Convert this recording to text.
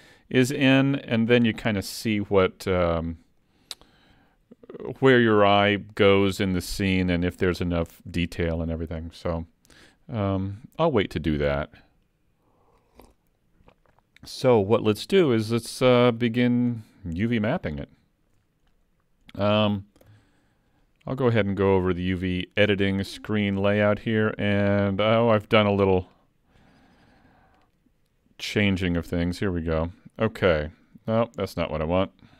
is in, and then you kind of see what where your eye goes in the scene and if there's enough detail and everything. So I'll wait to do that. So what let's do is let's begin UV mapping it. I'll go ahead and go over the UV editing screen layout here, and I've done a little changing of things. Here we go. Okay. No, that's not what I want.